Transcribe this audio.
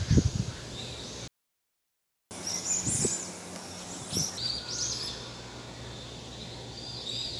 (no speech)